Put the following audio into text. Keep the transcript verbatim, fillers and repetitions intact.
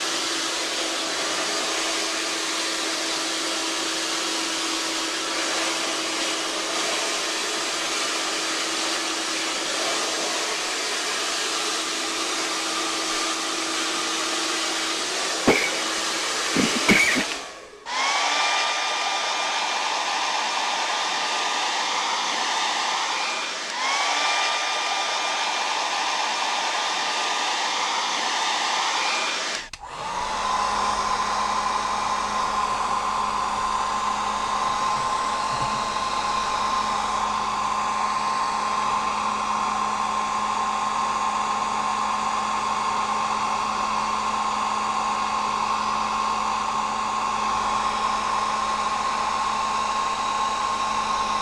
(no speech)